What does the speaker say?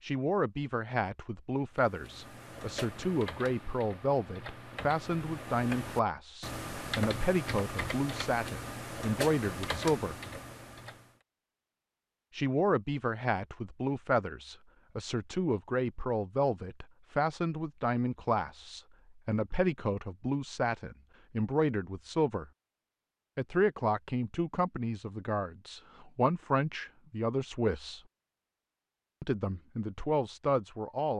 She wore a beaver hat with blue feathers, a surtout of gray pearl velvet fastened with diamond clasps, and a petticoat of blue satin embroidered with silver. She wore a beaver hat with blue feathers, a surtout of gray pearl velvet fastened with diamond clasps, and a petticoat of blue satin embroidered with silver. At 3 o'clock came 2 companies of the Guards, one French, the other Swiss. Them, and the 12 studs were all